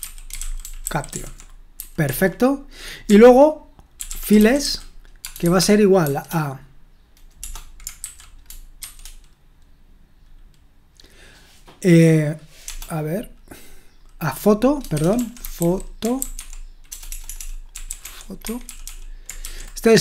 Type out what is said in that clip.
caption. Perfecto. Y luego files, que va a ser igual a foto, perdón, foto.